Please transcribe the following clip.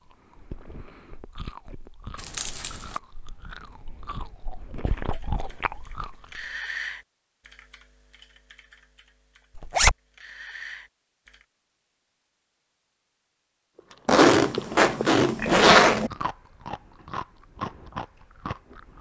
(no speech)